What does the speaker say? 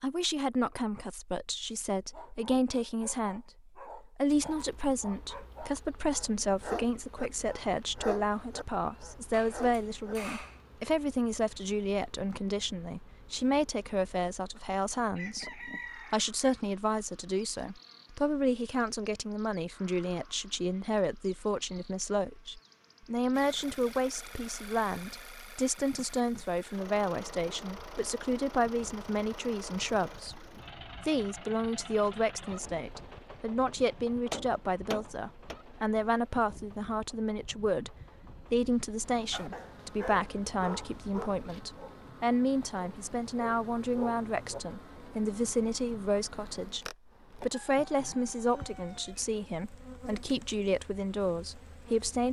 "I wish you had not come, Cuthbert," she said, again taking his hand. "At least not at present." Cuthbert pressed himself against the quickset hedge to allow her to pass, as there was very little room. If everything is left to Juliet unconditionally, she may take her affairs out of Hale's hands. I should certainly advise her to do so. Probably he counts on getting the money from Juliet should she inherit the fortune of Miss Loach. They emerged into a waste piece of land, distant a stone's throw from the railway station, but secluded by reason of many trees and shrubs. These, belonging to the old Wexton estate, had not yet been rooted up by the builder, and there ran a path through the heart of the miniature wood, leading to the station, to be back in time to keep the appointment. And meantime he spent an hour wandering round Rexton, in the vicinity of Rose Cottage. But afraid lest Mrs. Octagon should see him, and keep Juliet within doors, he abstained